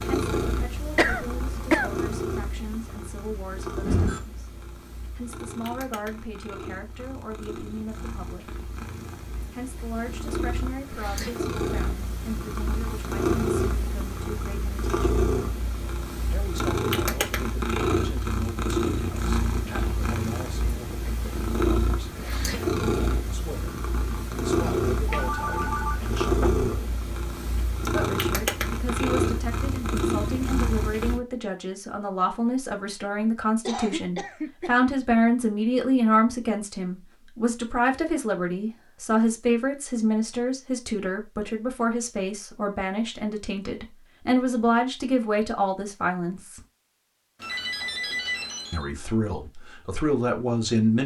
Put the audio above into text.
hence the perpetual wounds, disorders, infections, and civil wars of those times. Hence the small regard paid to a character or the opinion of the public. Hence the large discretionary prerogatives of the crown, and the danger which might ensue because of too great imitation. But Richard, because he was detected in consulting and deliberating with the judges on the lawfulness of restoring the Constitution, found his barons immediately in arms against him, was deprived of his liberty, saw his favourites, his ministers, his tutor, butchered before his face, or banished and detainted, and was obliged to give way to all this violence. A thrill that was in